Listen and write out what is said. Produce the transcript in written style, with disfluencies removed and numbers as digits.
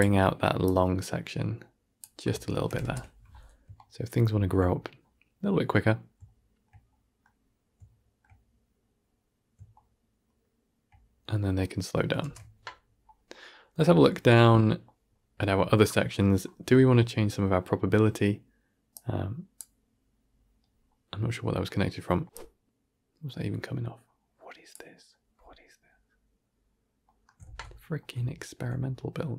bring out that long section just a little bit there. So if things want to grow up a little bit quicker. And then they can slow down. Let's have a look down at our other sections. Do we want to change some of our probability? I'm not sure what that was connected from. Was that even coming off? What is this? What is this? Freaking experimental build.